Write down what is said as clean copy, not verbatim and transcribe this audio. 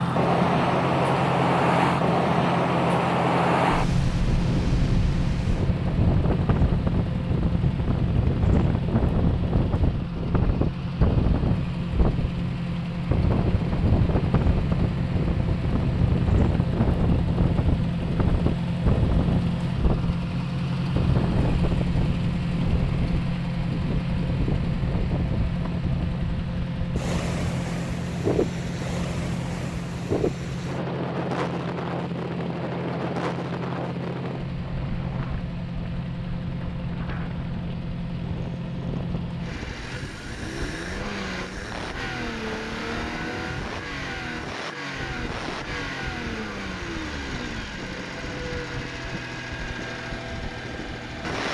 (no speech)